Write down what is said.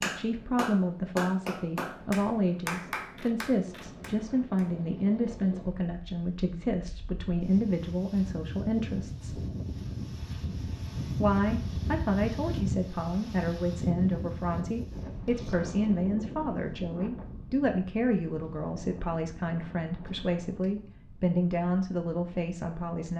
The chief problem of the philosophy of all ages consists just in finding the indispensable connection which exists between individual and social interests. "Why, I thought I told you," said Polly, at her wit's end over Phronsie. "It's Percy and Van's father, Joey." "Do let me carry you, little girl," said Polly's kind friend persuasively, bending down to the little face on Polly's neck.